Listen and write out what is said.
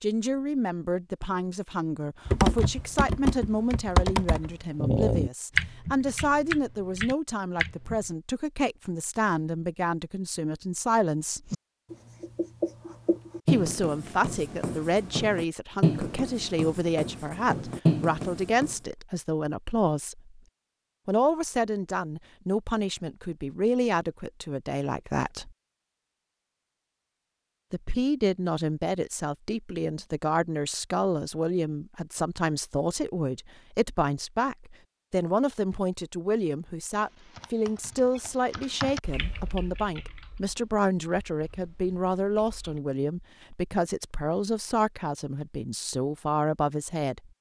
Ginger remembered the pangs of hunger, of which excitement had momentarily rendered him oblivious, and deciding that there was no time like the present, took a cake from the stand and began to consume it in silence. He was so emphatic that the red cherries that hung coquettishly over the edge of her hat rattled against it as though in applause. When all was said and done, no punishment could be really adequate to a day like that. The pea did not embed itself deeply into the gardener's skull as William had sometimes thought it would. It bounced back. Then one of them pointed to William, who sat, feeling still slightly shaken, upon the bank. Mr. Brown's rhetoric had been rather lost on William, because its pearls of sarcasm had been so far above his head.